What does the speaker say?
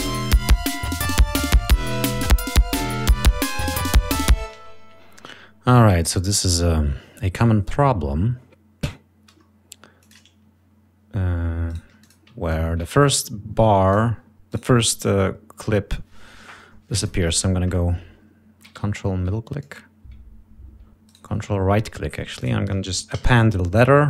All right, so this is a common problem where the first clip disappears. So I'm going to go Control middle click, Control right click actually. I'm going to just append the letter